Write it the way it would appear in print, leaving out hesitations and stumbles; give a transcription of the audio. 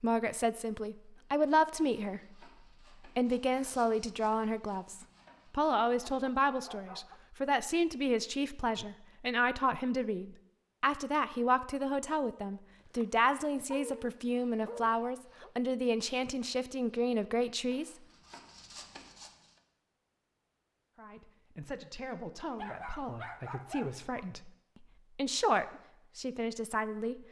Margaret said simply, "I would love to meet her," and began slowly to draw on her gloves. Paula always told him Bible stories, for that seemed to be his chief pleasure, and I taught him to read. After that, he walked to the hotel with them, through dazzling seas of perfume and of flowers, under the enchanting shifting green of great trees. Cried in such a terrible tone that Paula, I could see, was frightened. In short, she finished decidedly,